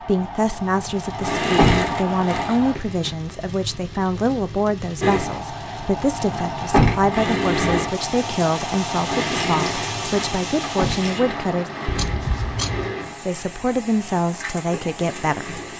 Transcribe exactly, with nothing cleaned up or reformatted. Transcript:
Being thus masters of the sea, they wanted only provisions, of which they found little aboard those vessels, but this defect was supplied by the horses, which they killed and salted the salt, which by good fortune the woodcutters they supported themselves till they could get better.